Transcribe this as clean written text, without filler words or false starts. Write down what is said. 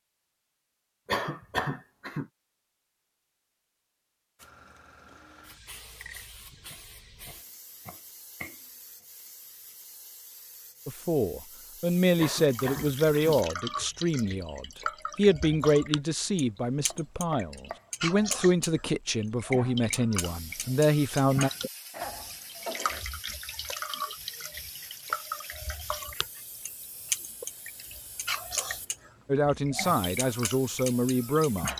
before, and merely said that it was very odd, extremely odd. He had been greatly deceived by Mr. Piles. He went through into the kitchen before he met anyone, and there he found out inside, as was also Marie Bromar.